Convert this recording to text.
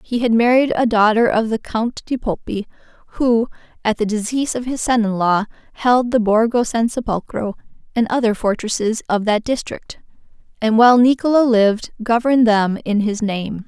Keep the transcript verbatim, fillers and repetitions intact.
He had married a daughter of the Count di Poppi, who, at the decease of his son-in-law, held the Borgo San Sepolcro and other fortresses of that district, and while Niccolo lived, governed them in his name.